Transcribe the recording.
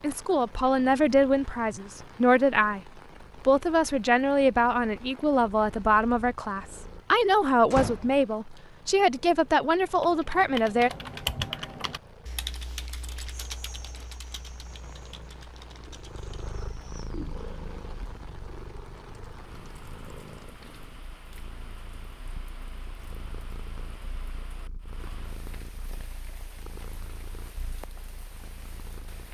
In school, Paula never did win prizes, nor did I. Both of us were generally about on an equal level at the bottom of our class. I know how it was with Mabel. She had to give up that wonderful old apartment of theirs.